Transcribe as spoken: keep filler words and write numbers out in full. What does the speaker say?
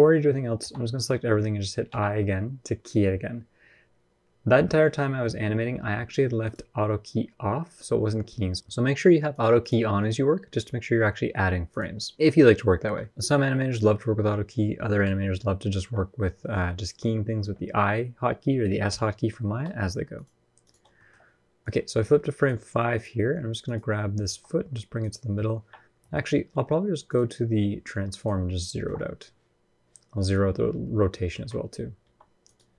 Before you do anything else, I'm just going to select everything and just hit I again to key it again. That entire time I was animating, I actually had left auto key off, so it wasn't keying. So make sure you have auto key on as you work, just to make sure you're actually adding frames, if you like to work that way. Some animators love to work with auto key, other animators love to just work with uh, just keying things with the I hotkey or the S hotkey from Maya as they go. Okay, so I flipped to frame five here, and I'm just going to grab this foot and just bring it to the middle. Actually, I'll probably just go to the transform and just zero it out. I'll zero out the rotation as well too.